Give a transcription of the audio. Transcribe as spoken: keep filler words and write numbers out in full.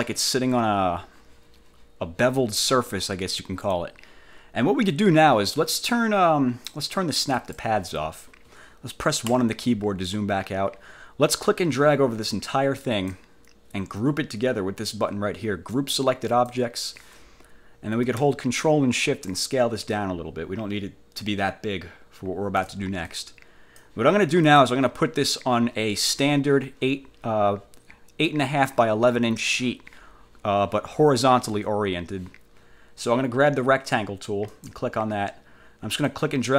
like it's sitting on a, a beveled surface, I guess you can call it. And what we could do now is let's turn um, let's turn the snap to paths off. Let's press one on the keyboard to zoom back out. Let's click and drag over this entire thing and group it together with this button right here, Group Selected Objects. And then we could hold Control and Shift and scale this down a little bit. We don't need it to be that big for what we're about to do next. What I'm going to do now is I'm going to put this on a standard eight, uh, eight and a half by eleven inch sheet, uh, but horizontally oriented. So I'm going to grab the rectangle tool and click on that. I'm just going to click and drag